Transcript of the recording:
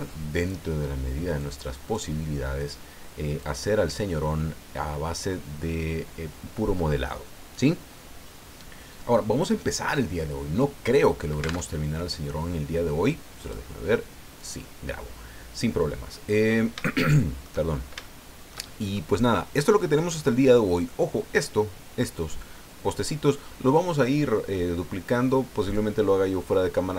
dentro de la medida de nuestras posibilidades, hacer al señorón a base de puro modelado, ¿sí? Ahora, vamos a empezar el día de hoy. No creo que logremos terminar al señorón el día de hoy. Solo déjame ver. Sí, grabo. Sin problemas. Perdón. Y pues nada, esto es lo que tenemos hasta el día de hoy. Ojo, estos postecitos los vamos a ir duplicando. Posiblemente lo haga yo fuera de cámara